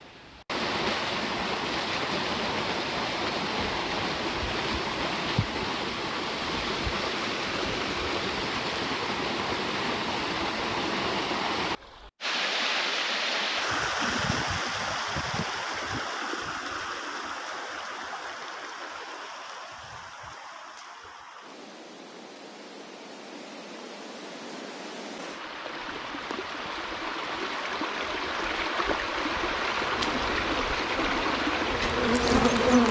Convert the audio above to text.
(no speech)